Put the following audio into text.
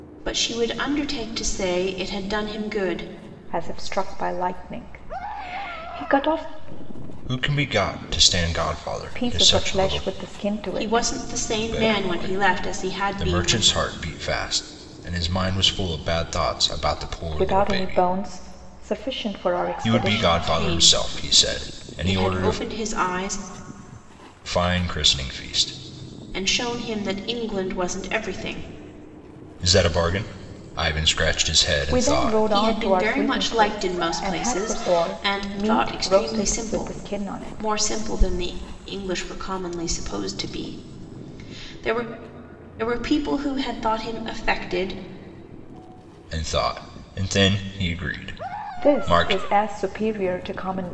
but she would undertake to say it had done him good, as if struck by lightning. He cut off Who can be God to stand godfather? Pieces of flesh with the skin to it. He wasn't the same man when he left as he had been. The merchant's heart beat fast, and his mind was full of bad thoughts about the poor little baby. Without any bones, sufficient for our expedition. He would be godfather himself, he said, and he ordered opened his eyes, fine christening feast, and shown him that England wasn't everything. Is that a bargain? Ivan scratched his head and thought. He had been very much liked in most places, and thought extremely simple, more simple than the English were commonly supposed to be. There were people who had thought him affected, and then he agreed. This is as superior to common